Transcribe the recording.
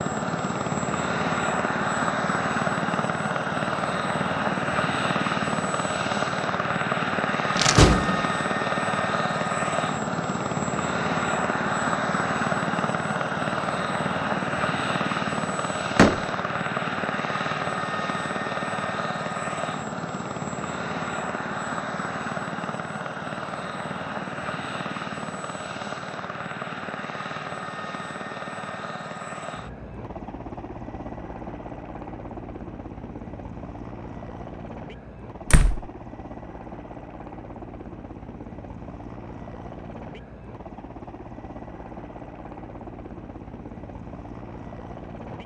(no speech)